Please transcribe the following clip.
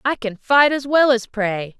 I can fight as well as pray.